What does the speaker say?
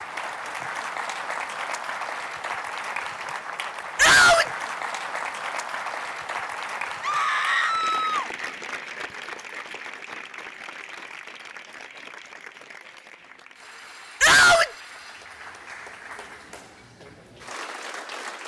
(no speech)